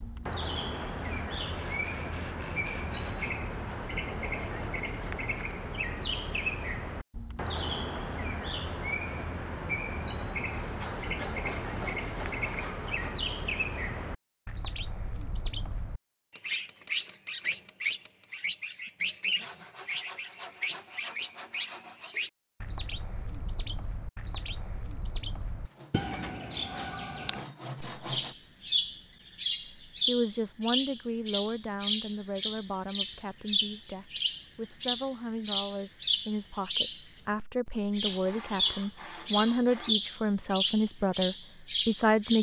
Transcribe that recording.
It was just 1 degree lower down than the regular bottom of Captain B's deck, with several $100 in his pocket. After paying the worthy captain $100 each for himself and his brother, besides making